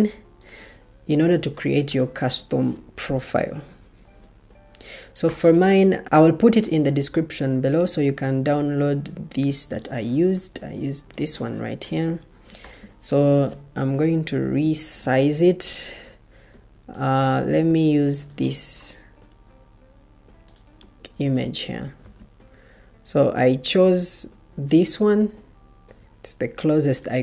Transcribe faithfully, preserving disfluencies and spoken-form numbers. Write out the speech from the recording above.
in order to create your custom profile. So for mine, I will put it in the description below so you can download this that I used. I used this one right here. So I'm going to resize it. Uh, let me use this image here. So I chose this one. It's the closest I